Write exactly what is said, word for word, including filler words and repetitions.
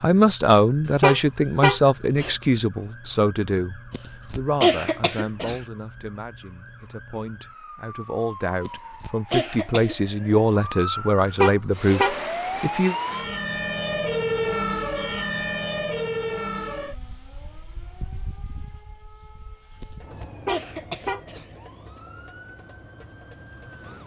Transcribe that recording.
I must own that I should think myself inexcusable so to do, the rather as I am bold enough to imagine it a point out of all doubt from fifty places in your letters were I to labour the proof. If you